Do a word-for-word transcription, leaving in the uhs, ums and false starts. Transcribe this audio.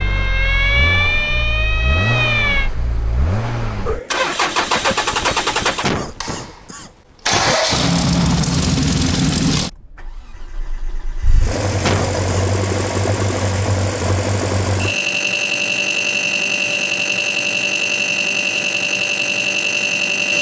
(no speech)